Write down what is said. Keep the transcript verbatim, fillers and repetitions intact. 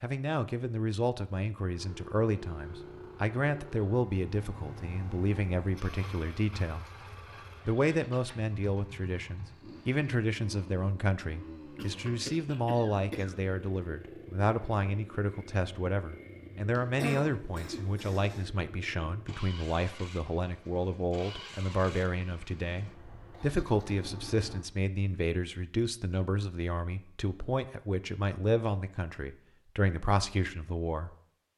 Having now given the result of my inquiries into early times, I grant that there will be a difficulty in believing every particular detail. The way that most men deal with traditions, even traditions of their own country, is to receive them all alike as they are delivered, without applying any critical test whatever. And there are many other points in which a likeness might be shown between the life of the Hellenic world of old and the barbarian of today. Difficulty of subsistence made the invaders reduce the numbers of the army to a point at which it might live on the country during the prosecution of the war.